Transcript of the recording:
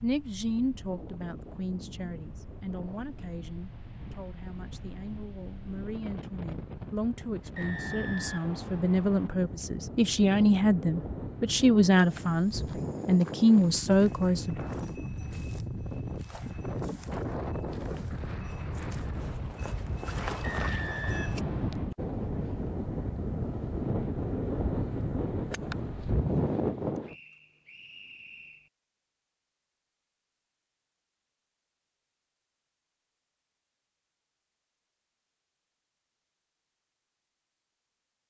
Nick Jean talked about the Queen's charities, and on one occasion told how much the Anglo Marie Antoinette longed to expend certain sums for benevolent purposes if she only had them, but she was out of funds, and the king was so close about it.